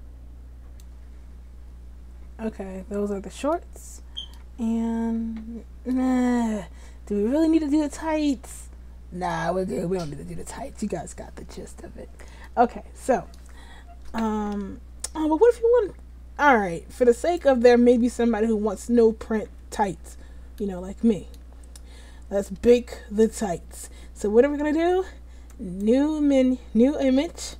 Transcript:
Okay, those are the shorts. And do we really need to do the tights? Nah, we're good. We don't need to do the tights. You guys got the gist of it. Okay, so but what if you want, all right, for the sake of there may be somebody who wants no print tights, you know, like me, let's bake the tights. So what are we gonna do? New image,